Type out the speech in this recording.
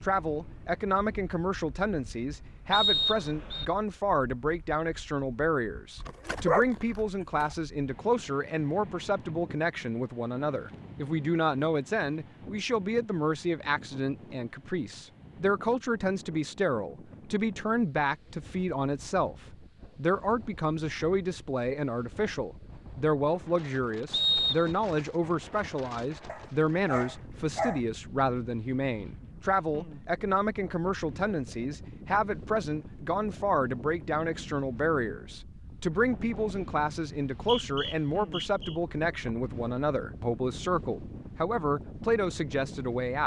Travel, economic and commercial tendencies have at present gone far to break down external barriers, to bring peoples and classes into closer and more perceptible connection with one another. If we do not know its end, we shall be at the mercy of accident and caprice. Their culture tends to be sterile, to be turned back to feed on itself. Their art becomes a showy display and artificial, their wealth luxurious, their knowledge over-specialized, their manners fastidious rather than humane. Travel, economic and commercial tendencies have at present gone far to break down external barriers, to bring peoples and classes into closer and more perceptible connection with one another. Hopeless circle. However, Plato suggested a way out.